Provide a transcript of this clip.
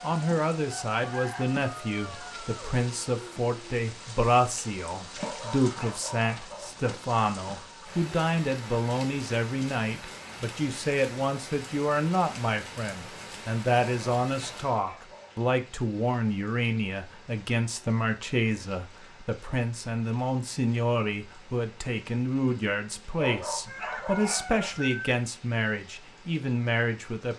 On her other side was the nephew, the Prince of Forte Braccio, Duke of San Stefano, who dined at Bologna's every night. But you say at once that you are not my friend, and that is honest talk. Like to warn Urania against the Marchesa, the Prince, and the Monsignori who had taken Rudyard's place, but especially against marriage, even marriage with a